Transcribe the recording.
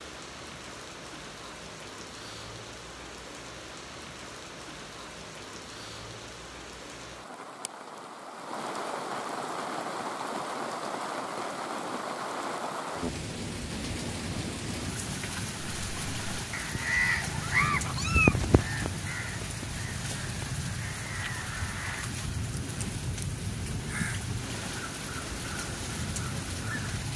(no speech)